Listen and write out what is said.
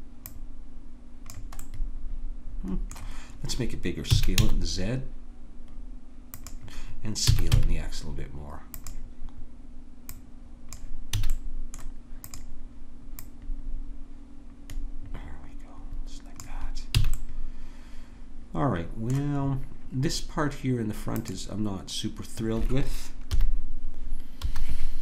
Let's make it bigger. Scale it in the Z and scale it in the X a little bit more. There we go, just like that. All right, well, this part here in the front is I'm not super thrilled with.